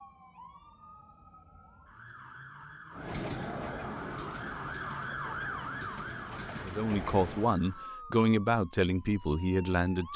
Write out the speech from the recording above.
It only cost one, going about telling people he had landed